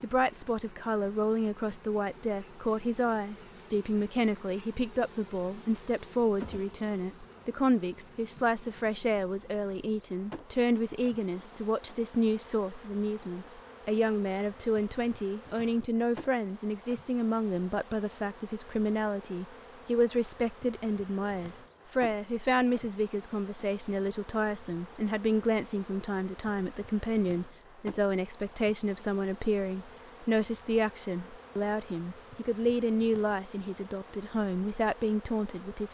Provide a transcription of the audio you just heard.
The bright spot of colour rolling across the white deck caught his eye. Stooping mechanically, he picked up the ball, and stepped forward to return it. The convicts, whose slice of fresh air was early eaten, turned with eagerness to watch this new source of amusement. A young man of 22, owning to no friends, and existing among them but by the fact of his criminality, he was respected and admired. Frere, who found Mrs. Vickers's conversation a little tiresome, and had been glancing from time to time at the companion, as though in expectation of someone appearing, noticed the action, allowed him. He could lead a new life in his adopted home without being taunted with his